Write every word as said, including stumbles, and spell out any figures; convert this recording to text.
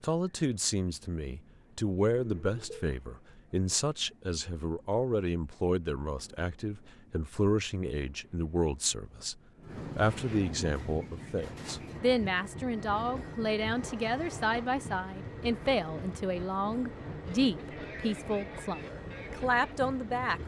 Solitude seems to me to wear the best favor in such as have already employed their most active and flourishing age in the world's service, after the example of Thales. Then master and dog lay down together side by side and fell into a long, deep, peaceful slumber. Clapped on the back